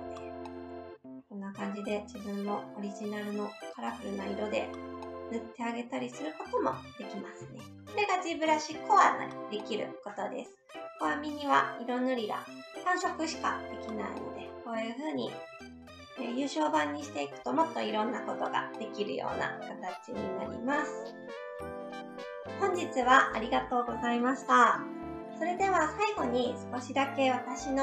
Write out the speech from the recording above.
こんな感じで自分のオリジナルのカラフルな色で塗ってあげたりすることもできますね。これが G ブラシコアでできることです。コアミニは色塗りが3色しかできないので、こういう風に優勝版にしていくともっといろんなことができるような形になります。本日はありがとうございました。それでは最後に少しだけ私の